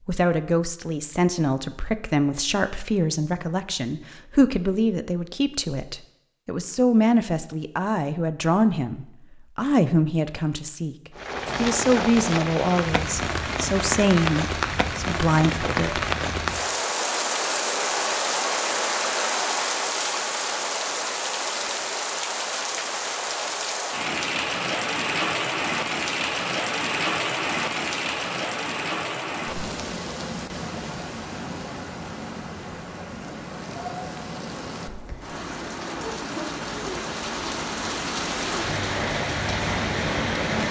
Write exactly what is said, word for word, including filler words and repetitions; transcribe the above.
Without a ghostly sentinel to prick them with sharp fears and recollection, who could believe that they would keep to it? It was so manifestly I who had drawn him, I whom he had come to seek. He was so reasonable always, so sane, so blindfolded.